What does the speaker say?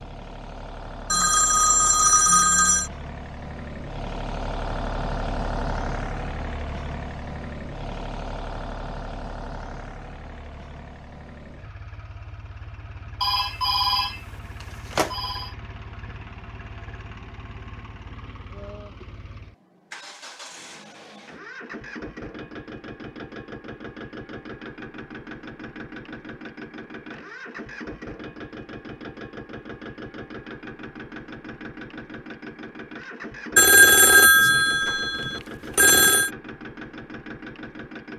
(no speech)